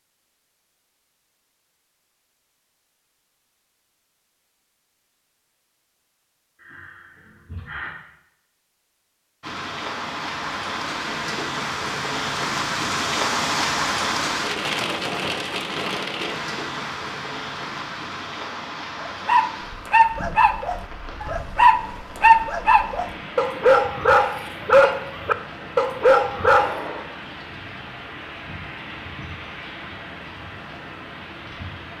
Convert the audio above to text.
(no speech)